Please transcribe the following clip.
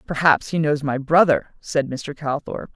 "Perhaps he knows my brother," said Mr. Calthorpe.